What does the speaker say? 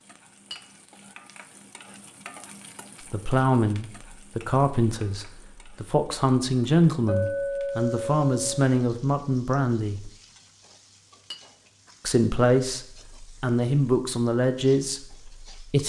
The ploughmen, the carpenters, the fox-hunting gentlemen, and the farmers smelling of mutton brandy. In place, and the hymn books on the ledges. It